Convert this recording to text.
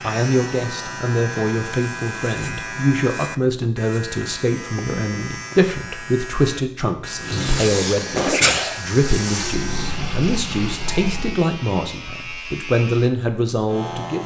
I am your guest, and therefore your faithful friend. Use your utmost endeavors to escape from your enemy. Different, with twisted trunks and pale red blossoms, dripping with juice. And this juice tasted like marzipan, which Gwendolen had resolved to give